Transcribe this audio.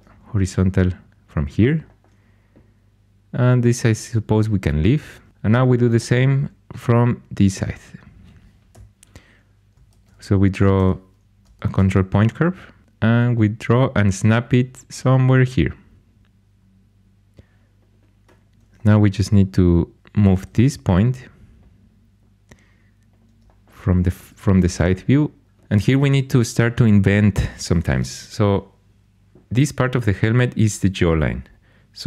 horizontal from here. And this I suppose we can leave. And now we do the same from this side. So we draw a control point curve and we draw and snap it somewhere here. Now we just need to move this point from the side view. And here we need to start to invent sometimes. So this part of the helmet is the jawline.